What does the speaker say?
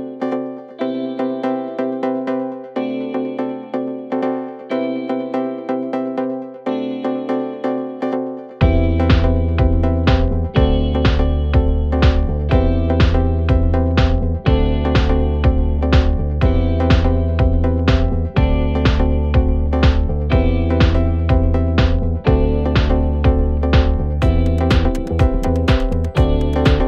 (no speech)